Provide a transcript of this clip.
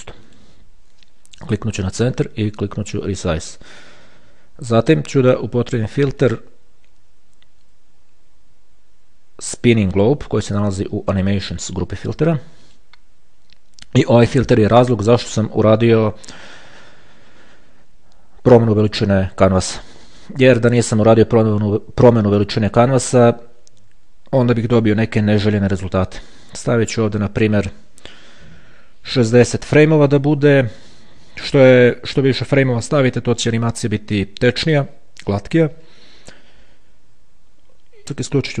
Kliknut ću na centar i kliknut ću Resize. Zatim ću da upotrijebim filter Spinning Globe koji se nalazi u Animations grupi filtera. I ovaj filter je razlog zašto sam uradio promjenu veličine kanvasa. Jer da nisam uradio promjenu veličine kanvasa, onda bih dobio neke neželjene rezultate. Stavit ću ovdje na primjer 60 frameova da bude. Što više frameova stavite, to će animacija biti tečnija, glatkija. Isključit ću